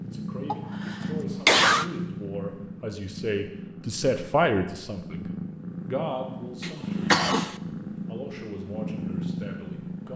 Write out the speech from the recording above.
It's a craving to destroy something good, or, as you say, to set fire to something. God will suffer. Alosha was watching her steadily.